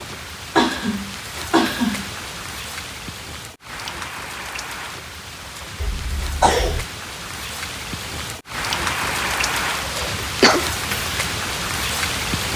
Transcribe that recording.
(no speech)